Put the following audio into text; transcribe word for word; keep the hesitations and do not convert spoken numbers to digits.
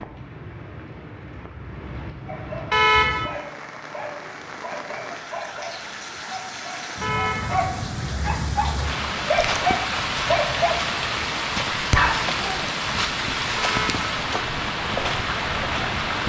(no speech)